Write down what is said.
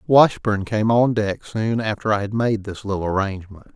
Washburn came on deck soon after I had made this little arrangement.